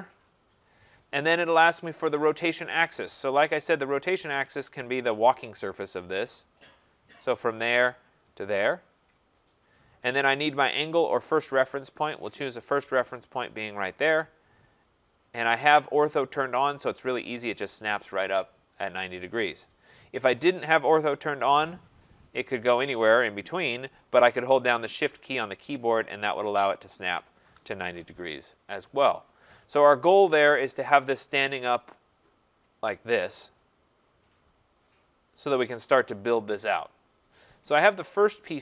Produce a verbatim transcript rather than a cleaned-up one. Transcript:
And then it'll ask me for the rotation axis. So like I said, the rotation axis can be the walking surface of this. So from there to there. And then I need my angle or first reference point. We'll choose a first reference point being right there. And I have ortho turned on, so it's really easy. It just snaps right up at ninety degrees. If I didn't have ortho turned on, it could go anywhere in between, but I could hold down the shift key on the keyboard and that would allow it to snap to ninety degrees as well. So our goal there is to have this standing up like this so that we can start to build this out. So I have the first piece